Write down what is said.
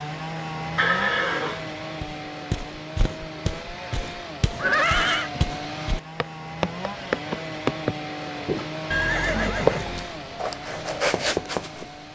(no speech)